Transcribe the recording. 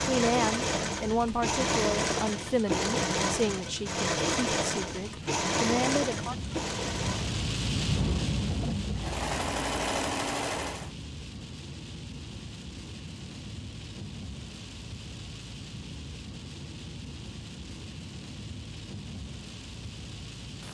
Queen Anne, in one particular unfeminine, seeing that she could keep the secret, demanded a